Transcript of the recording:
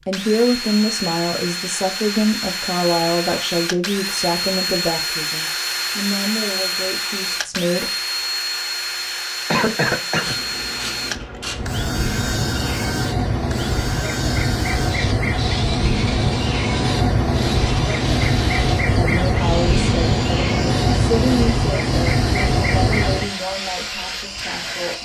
And here within this mile is the suffragan of Carlisle that shall give you the sacrament of baptism. And then there were great feasts made. Sitting in